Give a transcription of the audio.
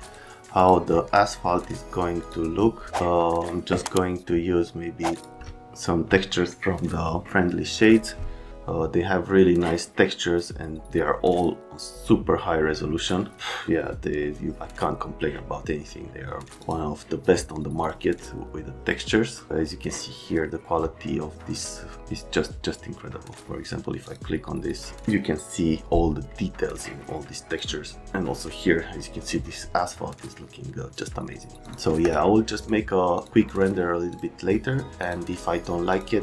how the asphalt is going to look. I'm just going to use maybe some textures from the Friendly Shades. They have really nice textures and they are all super high resolution. Yeah, I can't complain about anything. They are one of the best on the market with the textures. As you can see here, the quality of this is just incredible. For example, if I click on this, you can see all the details in all these textures. And also here, as you can see, this asphalt is looking just amazing. So yeah, I will just make a quick render a little bit later, and if I don't like it,